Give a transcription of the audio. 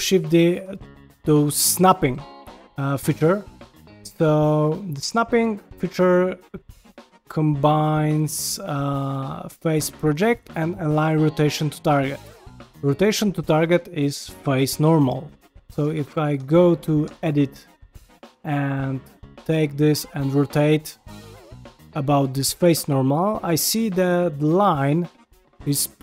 shift to snapping feature. So the snapping feature combines face project and align rotation to target. Rotation to target is face normal. So if I go to edit and take this and rotate about this face normal, I see that the line is